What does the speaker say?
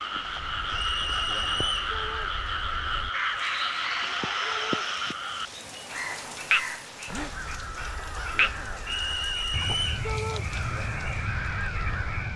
(no speech)